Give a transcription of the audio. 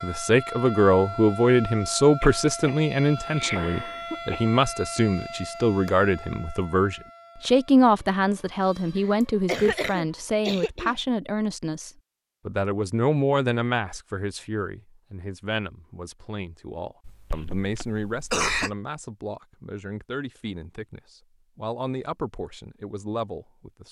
for the sake of a girl who avoided him so persistently and intentionally that he must assume that she still regarded him with aversion. Shaking off the hands that held him, he went to his good friend, saying with passionate earnestness, but that it was no more than a mask for his fury, and his venom was plain to all. The masonry rested on a massive block measuring 30 feet in thickness, while on the upper portion it was level with the